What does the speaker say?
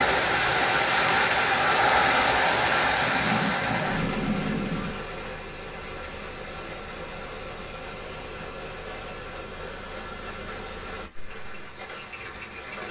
(no speech)